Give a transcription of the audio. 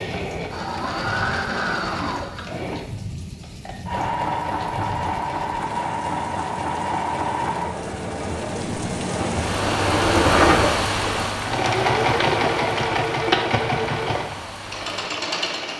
(no speech)